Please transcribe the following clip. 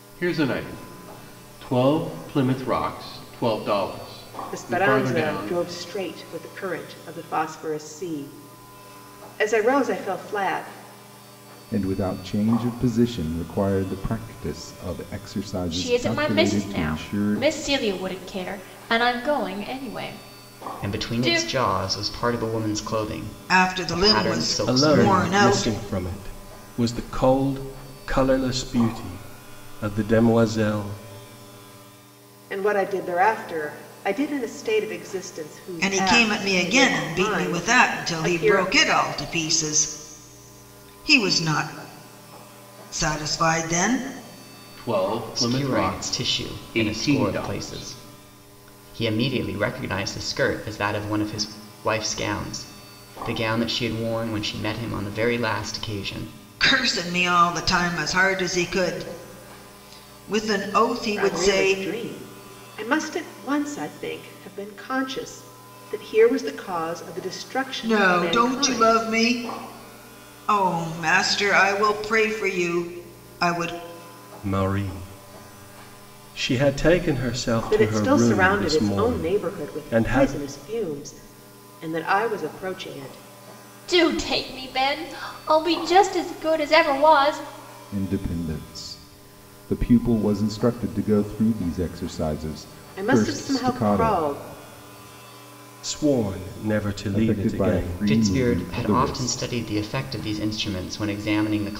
Here's an item. 12 Plymouth Rocks, $12. The Speranza drove straight with the current of the Phosphorus Sea. As I rose, I fell flat. And without change of position required the practice of exercises. She isn't my missus now. Miss Celia wouldn't care, and I'm going anyway. And between its jaws was part of a woman's clothing. After the limb was worn out, missing from it was the cold, colorless beauty of the demoiselle. And what I did thereafter, I did in a state of existence whose and he came at me again and beat me with that until he broke it all to pieces. He was not satisfied then. 12 Plymouth Rocks tissue in a score of places. He immediately recognized the skirt as that of one of his wife's gowns, the gown that she had worn when she met him on the very last occasion. Cursing me all the time as hard as he could. With an oath he would say, I must at once, I think, have been conscious that here was the cause of the destruction of mankind. No, don't you love me? Oh, Master, I will pray for you. I would... Marie. She had taken herself to her room this morning. That it still surrounded its own neighborhood with poisonous fumes, and that I was approaching it. Do take me, Ben. I'll be just as good as ever was. Independence. The pupil was instructed to go through these exercises. I must have somehow crawled. Sworn never to lead it again. Fitzbeard had often studied the effect of these instruments when examining the